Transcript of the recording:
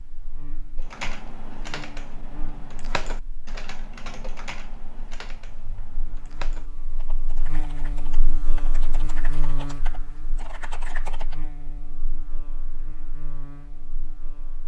(no speech)